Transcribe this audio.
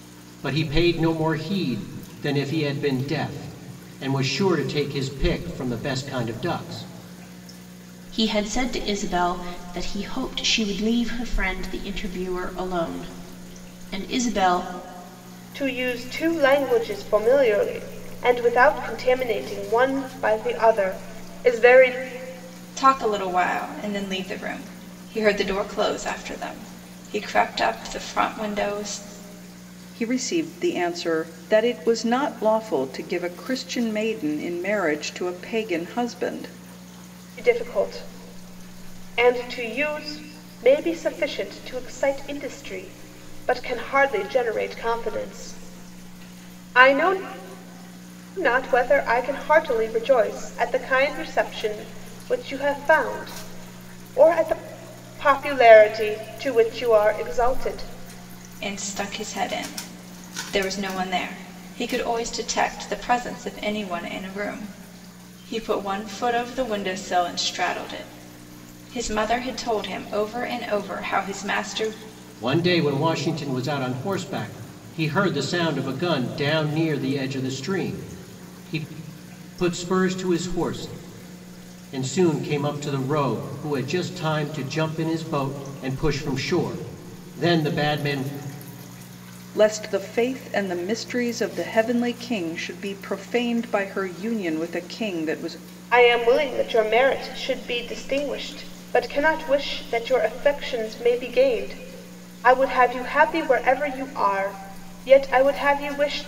But he paid no more heed than if he had been deaf, and was sure to take his pick from the best kind of ducks. He had said to Isabel that he hoped she would leave her friend the interviewer alone. And Isabel, to use 2 languages familiarly and without contaminating one by the other, is very... Talk a little while and then leave the room. He heard the door close after them. He crept up to the front windows. He received the answer that it was not lawful to give a Christian maiden in marriage to a pagan husband. Difficult, and to use may be sufficient to excite industry, but can hardly generate confidence. I know not whether I can heartily rejoice at the kind reception which you have found, or at the popularity to which you are exalted. And stuck his head in. There was no one there. He could always detect the presence of anyone in a room. He put one foot over the windowsill and straddled it. His mother had told him over and over how his master... One day when Washington was out on horseback, he heard the sound of a gun down near the edge of the stream. He put spurs to his horse and soon came up to the rogue, who had just time to jump in his boat and push from shore. Then the bad men... Lest the faith and the mysteries of the heavenly king should be profaned by her union with a king that was... I am willing that your merit should be distinguished, but cannot wish that your affections may be gained. I would have you happy wherever you are, yet I would have you wish